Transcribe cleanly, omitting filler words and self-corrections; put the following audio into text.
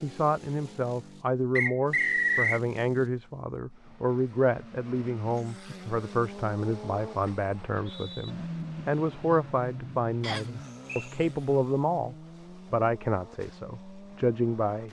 He sought in himself either remorse for having angered his father or regret at leaving home for the first time in his life on bad terms with him, and was horrified to find neither. Was capable of them all, but I cannot say so, judging by